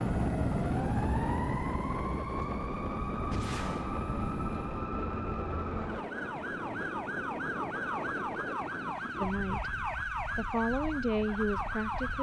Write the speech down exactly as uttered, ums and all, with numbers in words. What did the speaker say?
The night. The following day he was practically